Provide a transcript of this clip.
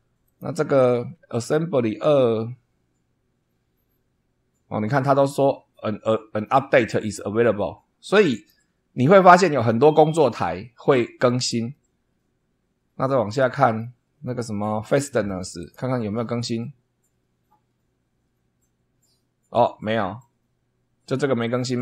那这个 assembly 2你看它都说 an update is available， 所以你会发现有很多工作台会更新。那再往下看那个什么 fasteners， 看看有没有更新。没有，就这个没更新。